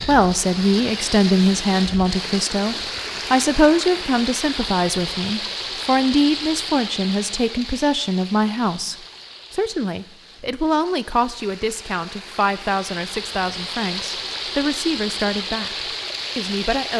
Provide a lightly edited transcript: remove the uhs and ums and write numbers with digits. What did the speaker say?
"Well," said he, extending his hand to Monte Cristo, "I suppose you have come to sympathize with me, for indeed misfortune has taken possession of my house." "Certainly. It will only cost you a discount of 5,000 or 6,000 francs." The receiver started back. "Excuse me, but I